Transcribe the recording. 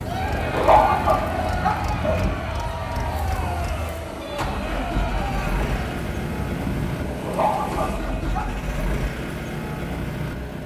(no speech)